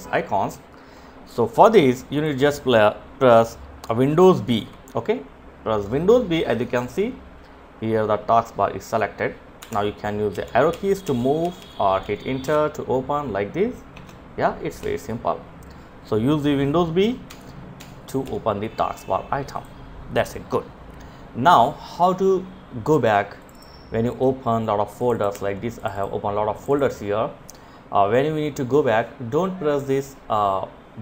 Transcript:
icons. So for this you need just press Windows B. Okay, press Windows B. As you can see here, the taskbar is selected. Now you can use the arrow keys to move or hit enter to open like this. Yeah, it's very simple. So use the Windows B to open the taskbar item. That's it. Good. Now how to go back when you open a lot of folders like this? I have opened a lot of folders here. When you need to go back, don't press this